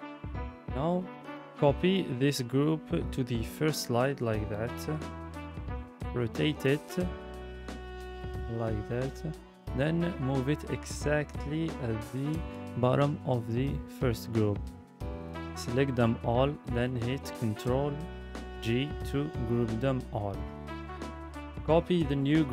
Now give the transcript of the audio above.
Now copy this group to the first slide like that. Rotate it like that. Then move it exactly at the bottom of the first group. Select them all, then hit Ctrl G to group them all. Copy the new group